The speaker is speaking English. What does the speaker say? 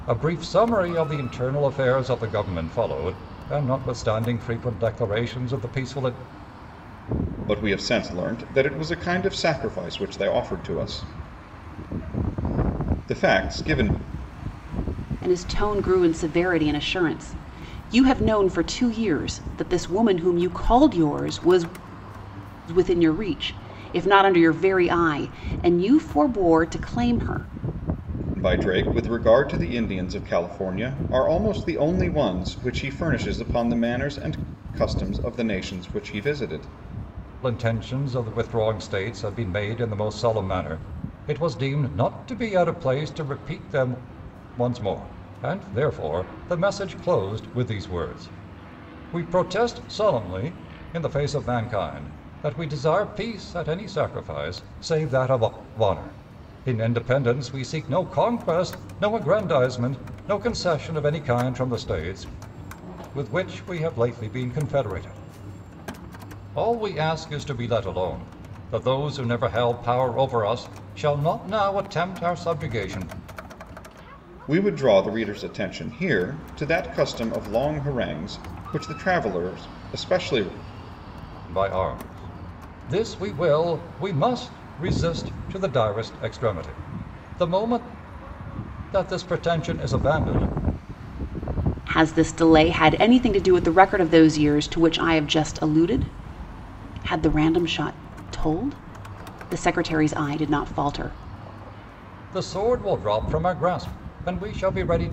A brief summary of the internal affairs of the government followed, and notwithstanding frequent declarations of the peaceful... But we have since learnt that it was a kind of sacrifice which they offered to us. The facts given... And his tone grew in severity and assurance. You have known for 2 years that this woman whom you called yours was within your reach, if not under your very eye, and you forbore to claim her. By Drake, with regard to the Indians of California, are almost the only ones which he furnishes upon the manners and customs of the nations which he visited. Intentions of the withdrawing states had been made in the most solemn manner. It was deemed not to be out of place to repeat them once more, and therefore the message closed with these words: We protest solemnly, in the face of mankind, that we desire peace at any sacrifice, save that of honor. In independence we seek no conquest, no aggrandizement, no concession of any kind from the states with which we have lately been confederated. All we ask is to be let alone, that those who never held power over us shall not now attempt our subjugation. We would draw the reader's attention here to that custom of long harangues which the travelers, especially by arms. This we must resist to the direst extremity. The moment that this pretension is abandoned. Has this delay had anything to do with the record of those years to which I have just alluded? Had the random shot told? The secretary's eye did not falter. The sword will drop from our grasp, and we shall be ready